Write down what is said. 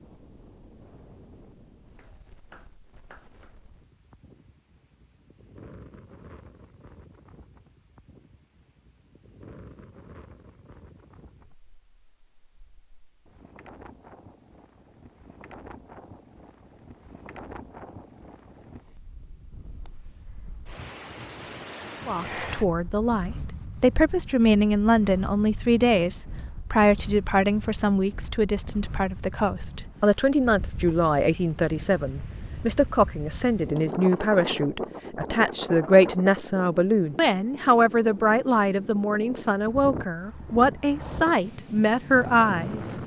Walk toward the light. They purposed remaining in London only 3 days, prior to departing for some weeks to a distant part of the coast. On the 29th of July 1837, Mr. Cocking ascended in his new parachute, attached to the great Nassau balloon. When, however, the bright light of the morning sun awoke her, what a sight met her eyes!